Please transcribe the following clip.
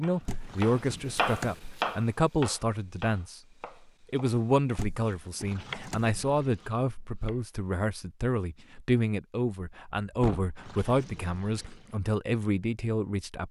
The orchestra struck up, and the couple started to dance. It was a wonderfully colourful scene, and I saw that Kav proposed to rehearse it thoroughly, doing it over and over without the cameras until every detail reached a